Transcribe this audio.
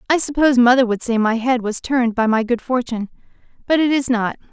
I suppose Mother would say my head was turned by my good fortune, but it is not.